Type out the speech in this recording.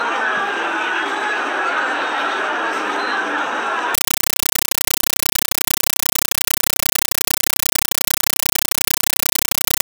(no speech)